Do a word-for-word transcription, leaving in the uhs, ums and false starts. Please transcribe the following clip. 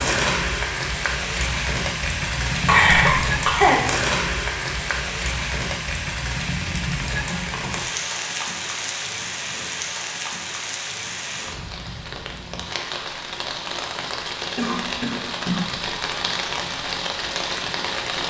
(no speech)